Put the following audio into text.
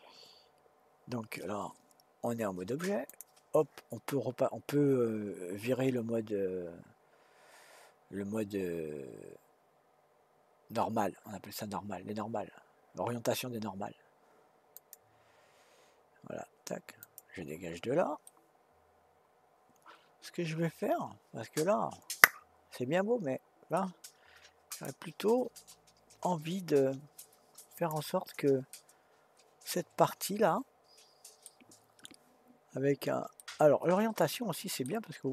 Donc là, on est en mode objet. Hop, on peut virer le mode normal. On appelle ça normal, les normales. L'orientation des normales. Voilà, tac. Je dégage de là. Ce que je vais faire, parce que là, c'est bien beau, mais là, j'aurais plutôt envie de faire en sorte que cette partie-là, avec un... Alors, l'orientation aussi, c'est bien, parce que